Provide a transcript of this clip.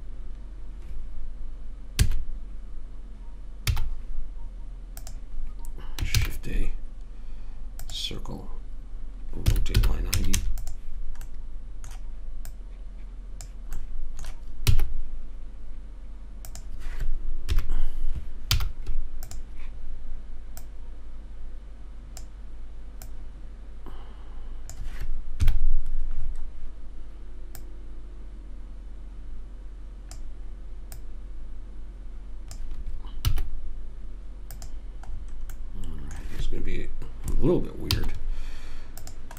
Shift A, circle, rotate by 90. Going to be a little bit weird.